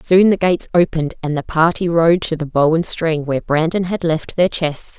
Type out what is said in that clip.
Soon the gates opened and the party rode to the bow and string where Brandon had left their chests.